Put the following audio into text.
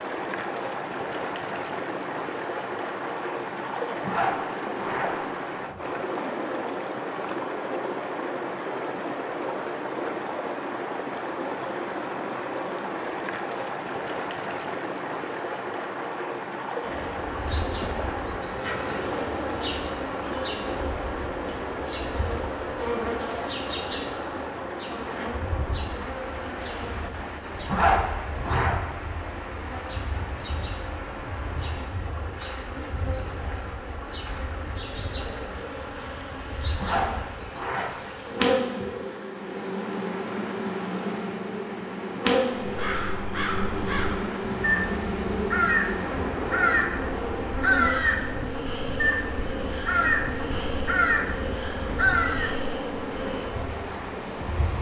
(no speech)